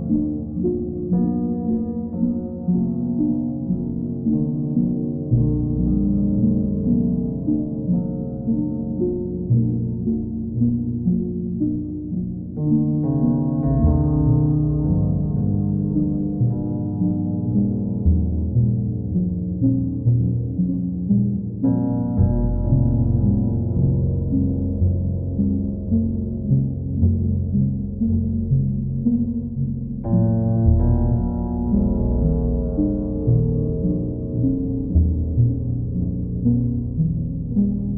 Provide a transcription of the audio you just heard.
(no speech)